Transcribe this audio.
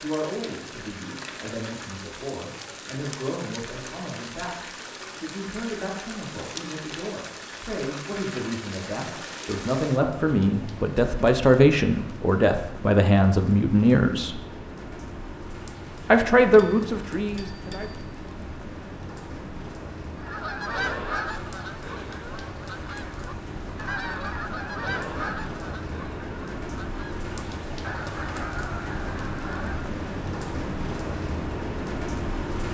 You are old to the use, as I mentioned before, and have grown most uncommonly fat. If you turned about somersaults and hit the door, pray, what is the reason of that? There was nothing left for me but death by starvation, or death by the hands of mutineers. I've tried the roots of trees, and I've...